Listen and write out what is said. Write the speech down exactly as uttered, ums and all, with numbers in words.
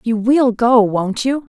You will go, won't you?